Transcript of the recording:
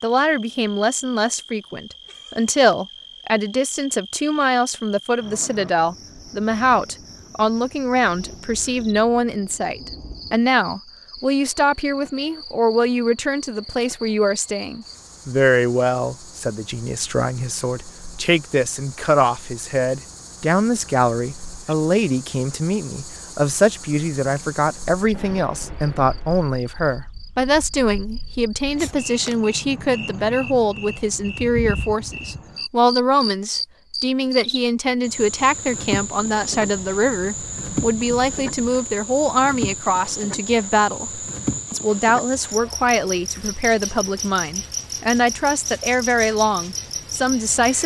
the latter became less and less frequent, until, at a distance of 2 miles from the foot of the citadel, the Mahout, on looking round, perceived no one in sight. "And now, will you stop here with me, or will you return to the place where you are staying?" "Very well," said the genius, drawing his sword. "Take this and cut off his head." Down this gallery, a lady came to meet me, of such beauty that I forgot everything else and thought only of her. By thus doing, he obtained a position which he could the better hold with his inferior forces, while the Romans, deeming that he intended to attack their camp on that side of the river, would be likely to move their whole army across and to give battle. It will doubtless work quietly to prepare the public mind, and I trust that ere very long, some decisive